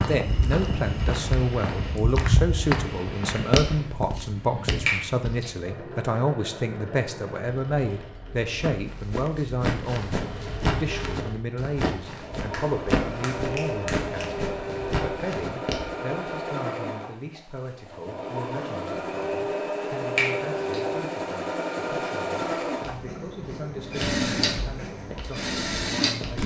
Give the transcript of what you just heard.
Then, no plant does so well or looks so suitable in some earthen pots and boxes from southern Italy that I always think the best that were ever made. Their shape and well designed ornament are traditional from the Middle Ages, and probably from even more than that. But bedding, though it is hardly the least poetical or imaginary kind, can be done badly and beautifully, professionally, and because it is understood to be an Italian, exotic and modern